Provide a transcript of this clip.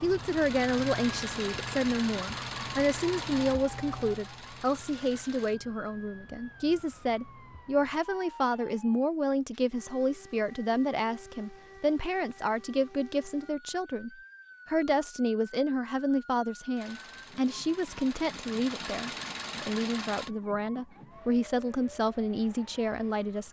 He looked at her again a little anxiously, but said no more, and as soon as the meal was concluded, Elsie hastened away to her own room again. Jesus said, "Your heavenly Father is more willing to give his Holy Spirit to them that ask him than parents are to give good gifts unto their children." Her destiny was in her heavenly Father's hands, and she was content to leave it there. And leading her out to the veranda, where he settled himself in an easy chair and lighted a